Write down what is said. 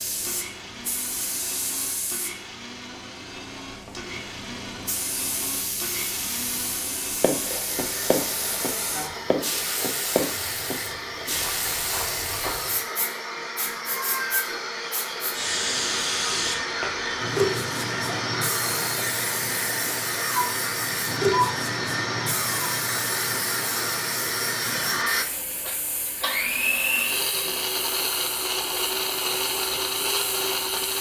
(no speech)